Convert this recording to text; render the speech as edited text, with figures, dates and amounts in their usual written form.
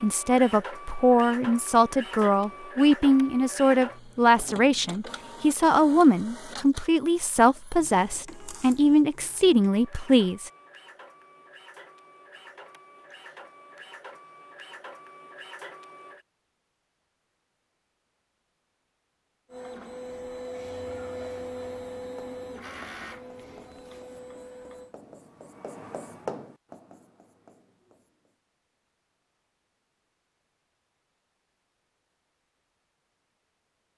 Instead of a poor, insulted girl weeping in a sort of laceration, he saw a woman completely self-possessed and even exceedingly pleased.